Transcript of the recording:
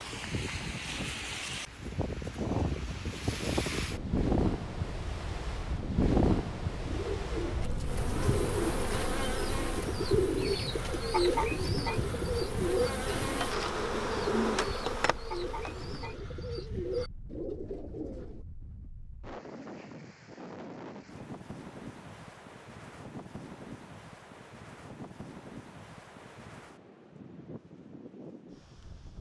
(no speech)